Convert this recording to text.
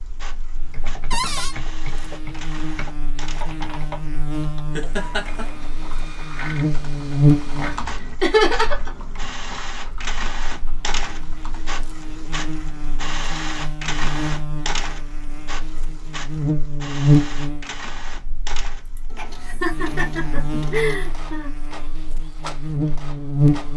(no speech)